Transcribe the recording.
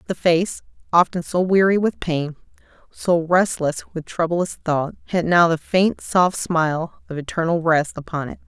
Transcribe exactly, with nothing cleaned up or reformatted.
The face, often so weary with pain, so restless with troublous thought, had now the faint, soft smile of eternal rest upon it.